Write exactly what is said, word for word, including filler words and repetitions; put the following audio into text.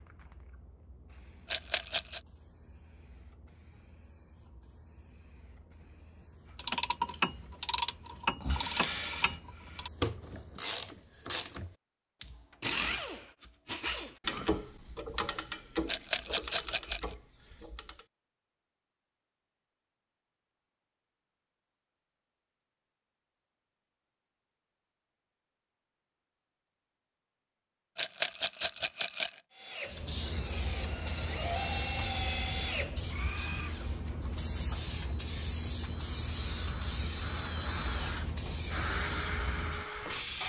(no speech)